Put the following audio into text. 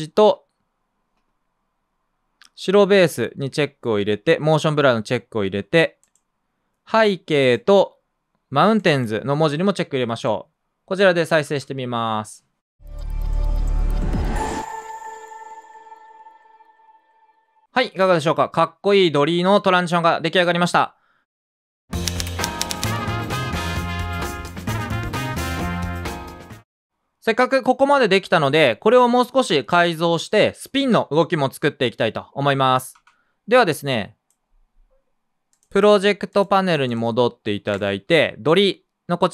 と白ベースにチェックを入れて、モーションブラーのチェックを入れて、背景とマウンテンズの文字にもチェック入れましょう。こちらで再生してみます。はい、いかがでしょうか。かっこいいドリーのトランジションが出来上がりました。せっかくここまでできたので、これをもう少し改造して、スピンの動きも作っていきたいと思います。ではですね、プロジェクトパネルに戻っていただいて、ドリーのこち